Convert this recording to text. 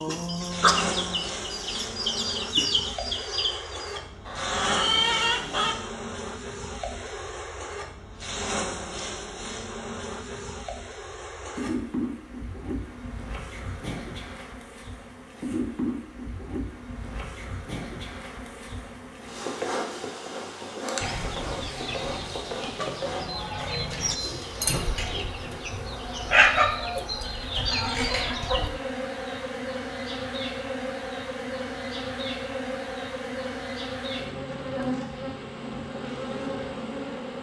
(no speech)